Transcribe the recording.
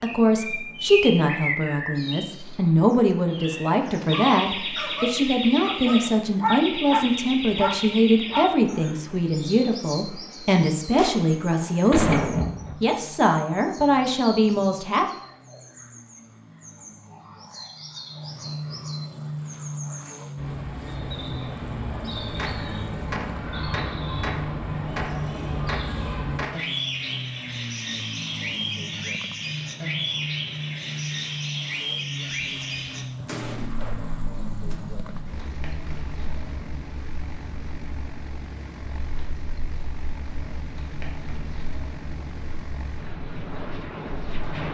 Of course, she could not help her ugliness, and nobody would have disliked her for that, if she had not been of such an unpleasant temper that she hated everything sweet and beautiful, and especially Graciosa. "Yes, sire, but I shall be most happy."